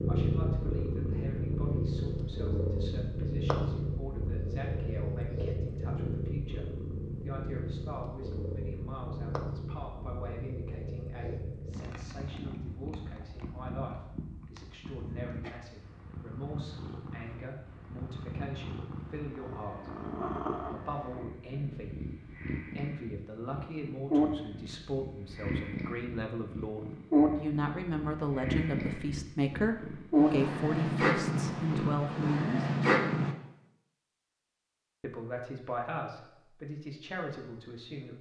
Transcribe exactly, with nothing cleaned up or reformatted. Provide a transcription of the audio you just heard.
I should like to believe that the heavenly bodies sort themselves into certain positions in order that Zadkiel may be kept in touch with the future. The idea of a star whizzing a million miles out of its path by way of indicating a sensational divorce case in high life is extraordinarily massive. Remorse, anger, mortification fill your heart. Above all, envy. Envy of the lucky immortals who disport themselves on the green level of lawn. Do you not remember the legend of the feast maker who gave forty feasts in twelve moons? That is by us, but it is charitable to assume that